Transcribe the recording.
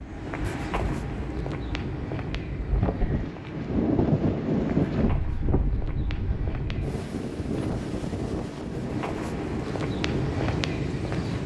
(no speech)